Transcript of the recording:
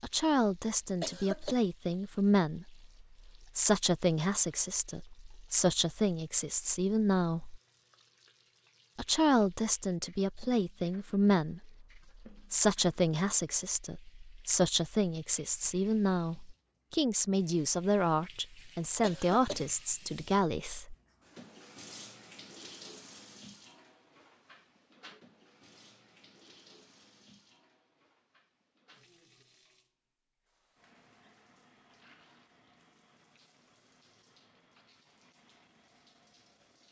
a child destined to be a plaything for men. Such a thing has existed. Such a thing exists even now. A child destined to be a plaything for men. Such a thing has existed. Such a thing exists even now. Kings made use of their art and sent the artists to the galleys.